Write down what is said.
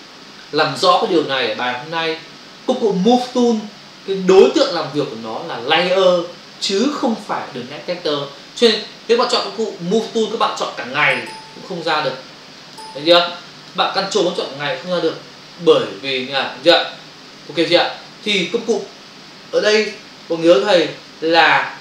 Làm rõ cái điều này ở bài hôm nay, công cụ Move Tool, cái đối tượng làm việc của nó là layer chứ không phải The Next Vector. Cho nên nếu bạn chọn công cụ Move Tool, các bạn chọn cả ngày cũng không ra được. Thấy chưa? Bạn Ctrl chọn cả ngày không ra được. Bởi vì nha, chưa? Ok chưa? Thì công cụ ở đây có nhớ thầy là